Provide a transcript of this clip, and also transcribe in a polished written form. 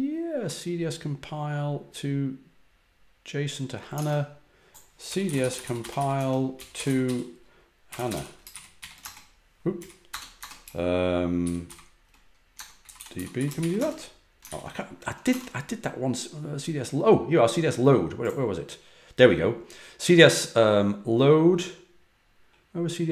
Yeah, CDS compile to JSON to HANA, CDS compile to HANA. DB, can we do that? Oh, I can't. I did that once. CDS. Oh, here are CDS load. Where was it? There we go. CDS load. Where was CDS?